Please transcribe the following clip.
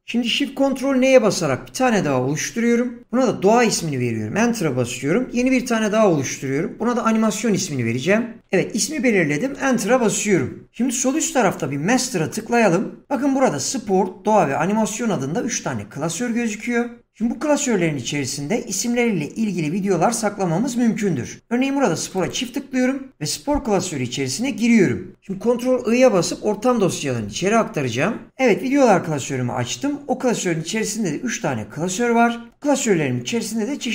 Şimdi Shift Ctrl N'ye basarak bir tane daha oluşturuyorum. Buna da doğa ismini veriyorum. Enter'a basıyorum. Yeni bir tane daha oluşturuyorum. Buna da animasyon ismini vereceğim. Evet, ismi belirledim. Enter'a basıyorum. Şimdi sol üst tarafta bir Master'a tıklayalım. Bakın burada Sport, Doğa ve Animasyon adında 3 tane klasör gözüküyor. Şimdi bu klasörlerin içerisinde isimleriyle ilgili videolar saklamamız mümkündür. Örneğin burada Spor'a çift tıklıyorum ve Spor klasörü içerisine giriyorum. Şimdi Ctrl-I'ye basıp ortam dosyalarını içeri aktaracağım. Evet, videolar klasörümü açtım. O klasörün içerisinde de 3 tane klasör var. Klasörlerin içerisinde de çeşitli